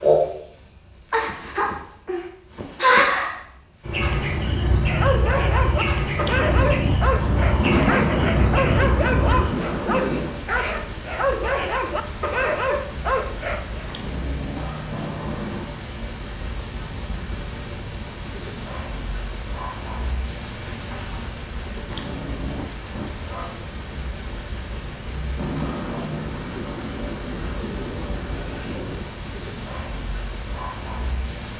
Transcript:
(no speech)